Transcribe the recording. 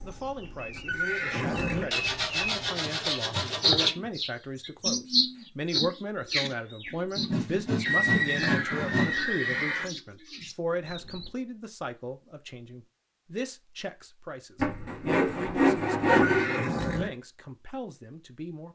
The falling prices, the shattered credit, and the financial losses urge many factories to close. Many workmen are thrown out of employment, and business must again enter upon a period of retrenchment, for it has completed the cycle of changing. This checks prices. It reduces banks compels them to be more